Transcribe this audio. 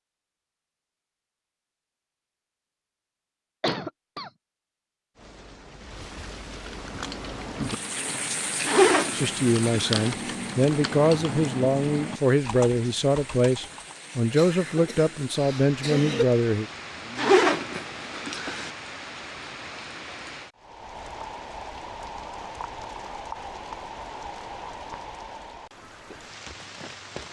To you, my son. Then, because of his longing for his brother, he sought a place. When Joseph looked up and saw Benjamin, his brother,